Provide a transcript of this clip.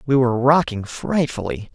We were rocking frightfully.